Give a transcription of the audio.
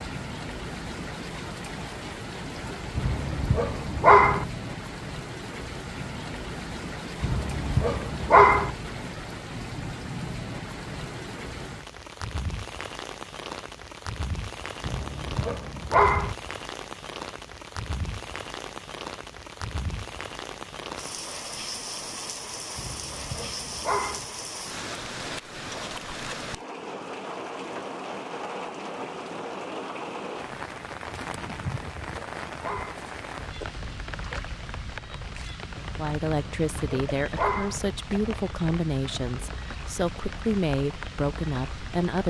Like electricity, there occur such beautiful combinations, so quickly made, broken up, and other